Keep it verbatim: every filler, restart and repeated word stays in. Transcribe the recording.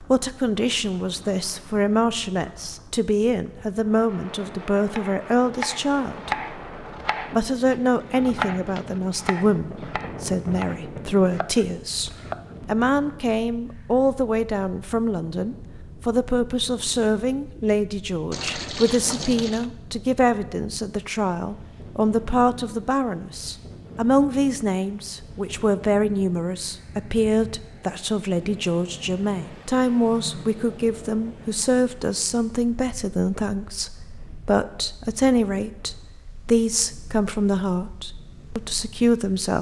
What a condition was this for a marchioness to be in at the moment of the birth of her eldest child! "But I don't know anything about the nasty woman," said Mary through her tears. "A man came all the way down from London for the purpose of serving Lady George with a subpoena to give evidence at the trial on the part of the Baroness. Among these names, which were very numerous, appeared that of Lady George Germain. Time was we could give them who served us something better than thanks, but at any rate these come from the heart, to secure themselves